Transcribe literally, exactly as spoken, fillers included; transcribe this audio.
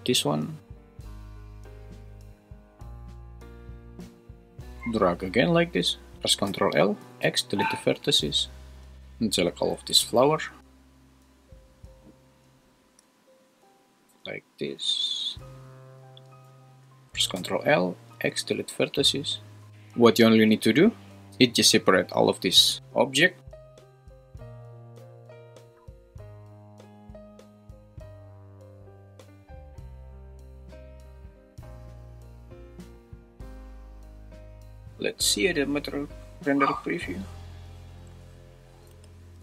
this one. Drag again like this. Press control L, X, delete the vertices, and select all of this flower. Like this. Press control L, X, delete vertices. What you only need to do is just separate all of this object. Let's see the material render preview.